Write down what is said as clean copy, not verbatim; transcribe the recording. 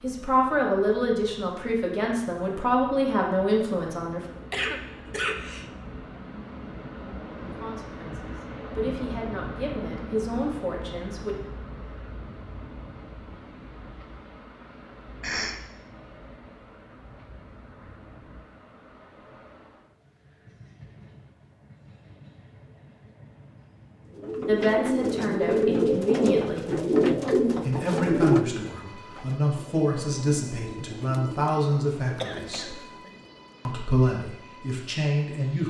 His proffer of a little additional proof against them would probably have no influence on their consequences. But if he had not given it, his own fortunes would... Events had turned out inconveniently. In every thunderstorm, enough force is dissipated to run thousands of factories. Coletti, if chained and utilized,